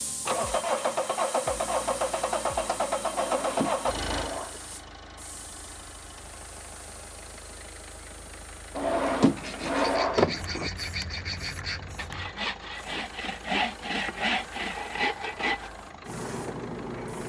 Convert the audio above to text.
(no speech)